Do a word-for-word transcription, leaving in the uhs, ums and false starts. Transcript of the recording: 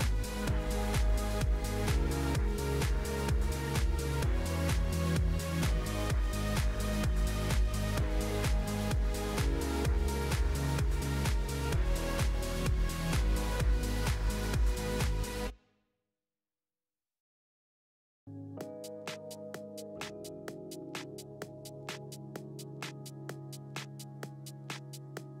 (no speech)